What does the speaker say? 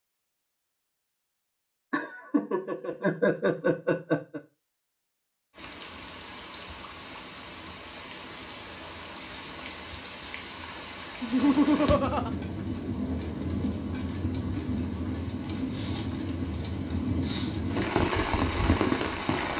(no speech)